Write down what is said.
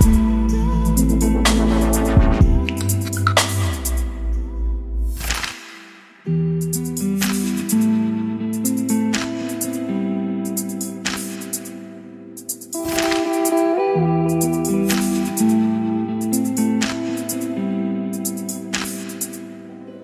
(no speech)